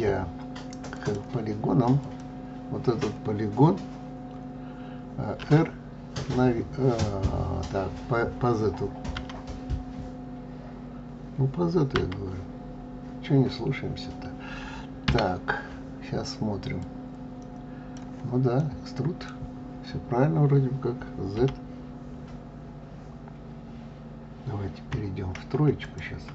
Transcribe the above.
полигоном. Вот этот полигон R по Z. Ну, по Z я говорю. Чего не слушаемся-то? Так, сейчас смотрим. Ну да, экструд. Все правильно вроде как. Z. Давайте перейдем в троечку сейчас.